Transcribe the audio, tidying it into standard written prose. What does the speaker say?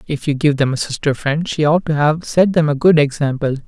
If you give them a sister friend, she ought to have set them a good example.